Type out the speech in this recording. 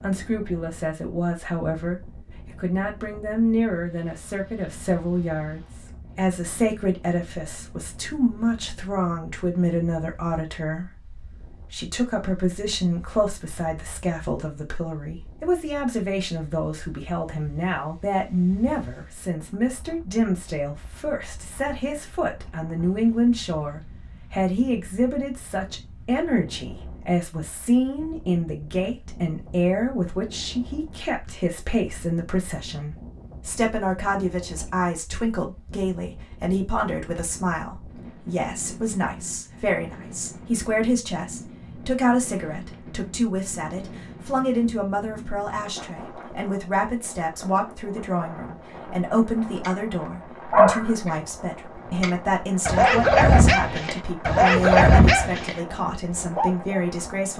Unscrupulous as it was, however, it could not bring them nearer than a circuit of several yards, as the sacred edifice was too much thronged to admit another auditor. She took up her position close beside the scaffold of the pillory. It was the observation of those who beheld him now that never since Mr. Dimmesdale first set his foot on the New England shore had he exhibited such energy as was seen in the gait and air with which he kept his pace in the procession. Stepan Arkadyevitch's eyes twinkled gaily, and he pondered with a smile. Yes, it was nice, very nice. He squared his chest, took out a cigarette, took 2 whiffs at it, flung it into a mother-of-pearl ashtray, and with rapid steps walked through the drawing-room and opened the other door into his wife's bedroom. Him at that instant what does happen to people when they are unexpectedly caught in something very disgraceful.